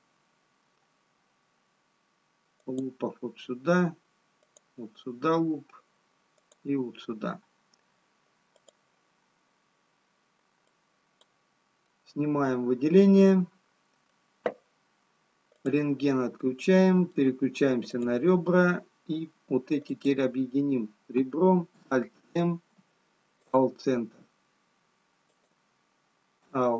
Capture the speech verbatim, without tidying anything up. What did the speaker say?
лупов вот сюда, вот сюда луп и вот сюда. Снимаем выделение, рентген отключаем, переключаемся на ребра и вот эти теперь объединим ребром, Alt-M, Alt-Center.